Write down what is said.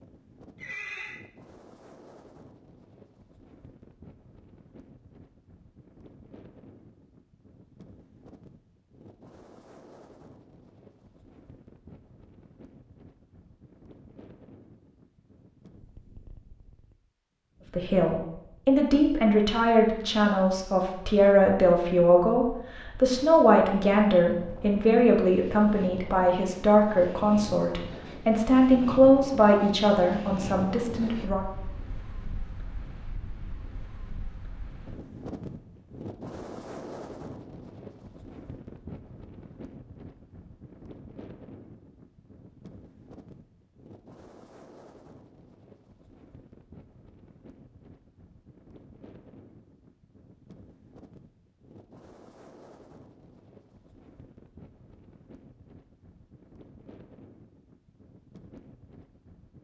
The hill. In the deep and retired channels of Tierra del Fuego, the snow-white gander, invariably accompanied by his darker consort, and standing close by each other on some distant rock,